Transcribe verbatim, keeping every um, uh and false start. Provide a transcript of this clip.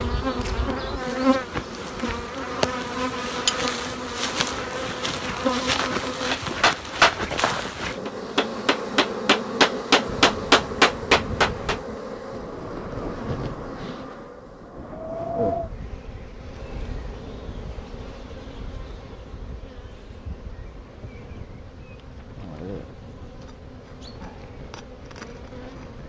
Oh, yeah.